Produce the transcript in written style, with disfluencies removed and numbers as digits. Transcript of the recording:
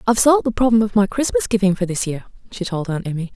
"I've solved the problem of my Christmas giving for this year," she told Aunt Emmy.